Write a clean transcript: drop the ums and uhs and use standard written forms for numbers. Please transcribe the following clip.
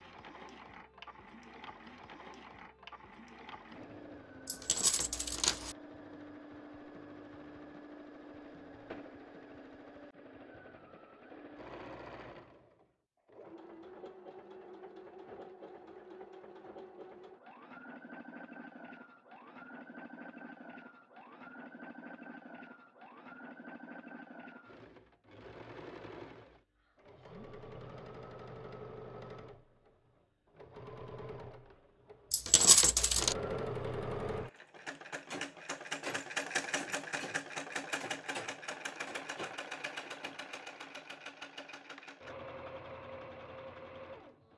(no speech)